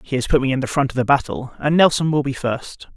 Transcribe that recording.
He has put me in the front of the battle, and Nelson will be first.